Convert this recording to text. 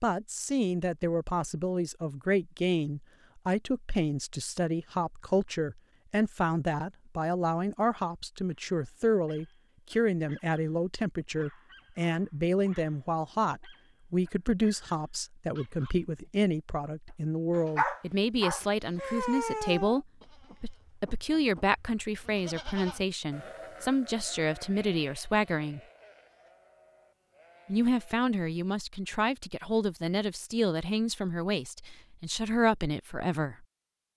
But seeing that there were possibilities of great gain, I took pains to study hop culture and found that by allowing our hops to mature thoroughly, curing them at a low temperature, and baling them while hot, we could produce hops that would compete with any product in the world. It may be a slight uncouthness at table, a peculiar backcountry phrase or pronunciation, some gesture of timidity or swaggering. When you have found her, you must contrive to get hold of the net of steel that hangs from her waist, and shut her up in it forever.